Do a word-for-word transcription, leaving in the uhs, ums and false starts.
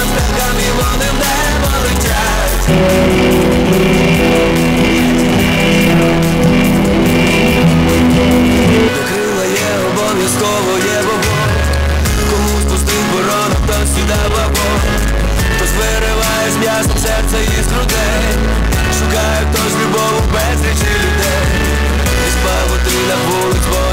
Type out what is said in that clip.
стежками вони в небо летять. Крила є, обов'язково є вогонь. Комусь пустив боронок, хтось сюди вагон. Хтось вириває з м'ясом серце із грудей. Шукає хтось любов у безлічі людей. Із павутинах вулиць